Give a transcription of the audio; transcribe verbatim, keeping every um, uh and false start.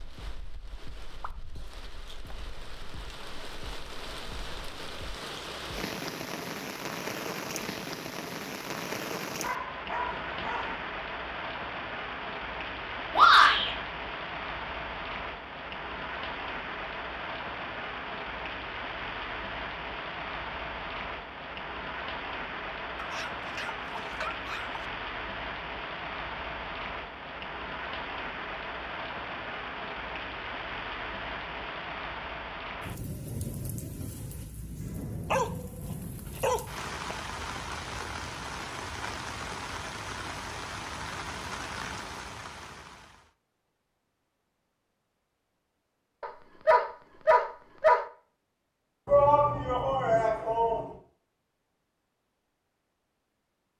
(no speech)